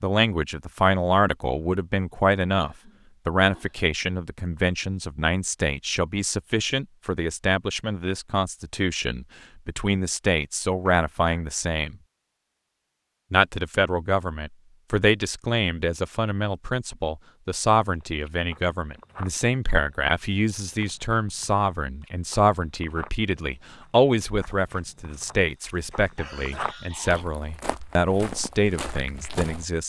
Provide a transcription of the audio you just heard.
The language of the final article would have been quite enough. The ratification of the conventions of 9 states shall be sufficient for the establishment of this Constitution between the states so ratifying the same. Not to the federal government, for they disclaimed as a fundamental principle the sovereignty of any government. In the same paragraph, he uses these terms sovereign and sovereignty repeatedly, always with reference to the states, respectively and severally. That old state of things then exists